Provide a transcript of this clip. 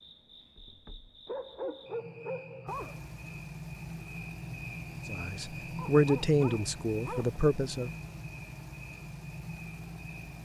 Were detained in school for the purpose of